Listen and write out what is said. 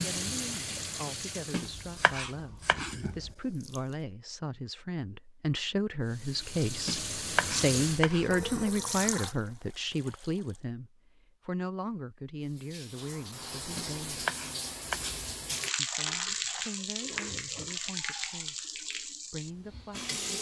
Altogether distraught by love, this prudent varlet sought his friend, and showed her his case, saying that he urgently required of her that she would flee with him, for no longer could he endure the weariness of his days. And so came very early to the appointed place, bringing the flask with